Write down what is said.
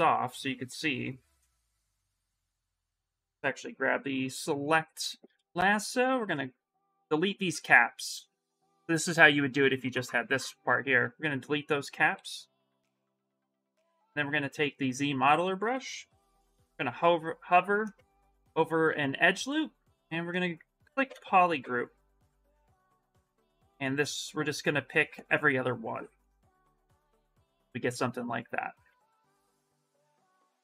off so you could see. Actually grab the select lasso. We're going to delete these caps. This is how you would do it if you just had this part here. We're going to delete those caps. Then we're going to take the Z modeler brush. We're going to hover over an edge loop. And we're going to click poly group. And this, we're just going to pick every other one. We get something like that.